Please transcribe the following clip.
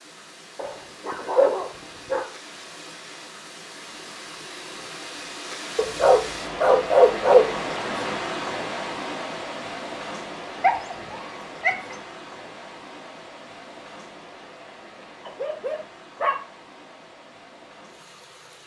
(no speech)